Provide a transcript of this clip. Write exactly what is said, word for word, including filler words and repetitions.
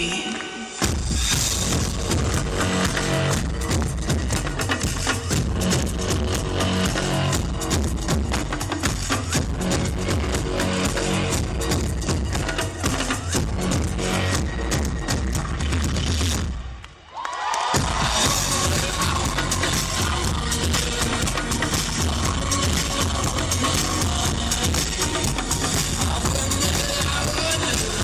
(no speech)